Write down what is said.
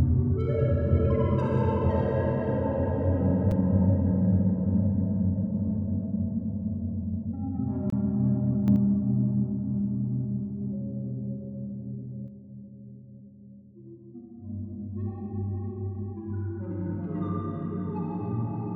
(no speech)